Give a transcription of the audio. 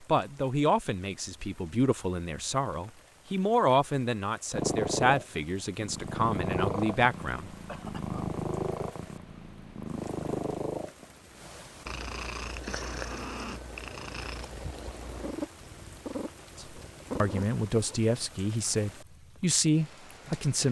But though he often makes his people beautiful in their sorrow, he more often than not sets their sad figures against a common and ugly background. Argument with Dostoevsky, he said, "You see, I can